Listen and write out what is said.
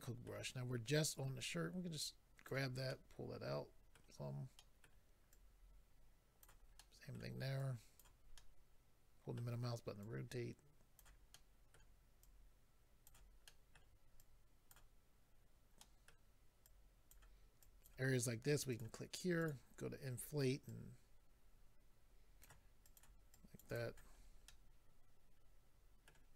cook brush. Now we're just on the shirt. We can just grab that, pull that out. Same thing there. Hold the middle mouse button to rotate. Areas like this, we can click here, go to inflate, and like that.